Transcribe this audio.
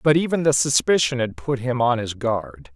but even the suspicion had put him on his guard.